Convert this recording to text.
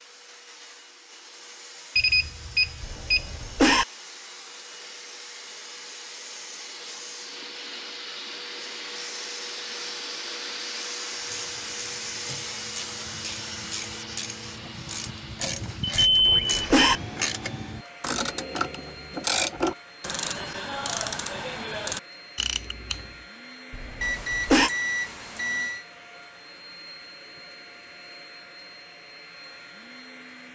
(no speech)